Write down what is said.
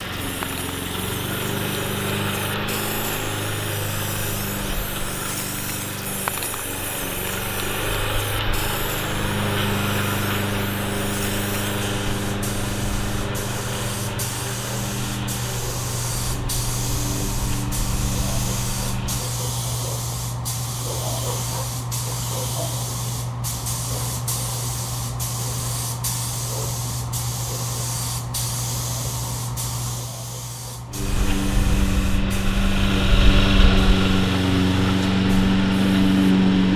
(no speech)